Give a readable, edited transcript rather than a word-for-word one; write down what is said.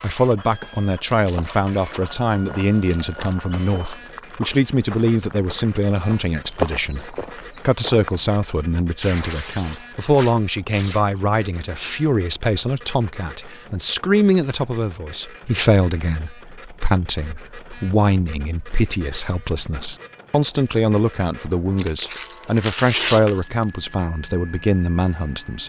I followed back on their trail and found after a time that the Indians had come from the north, which leads me to believe that they were simply on a hunting expedition. Cut a circle southward and then returned to their camp. Before long she came by riding at a furious pace on a tomcat and screaming at the top of her voice. He failed again, panting, whining in piteous helplessness. Constantly on the lookout for the Woongas, and if a fresh trail or a camp was found, they would begin the manhunt themselves.